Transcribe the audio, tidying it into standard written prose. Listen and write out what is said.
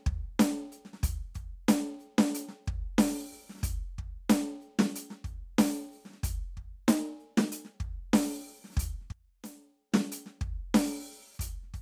(no speech)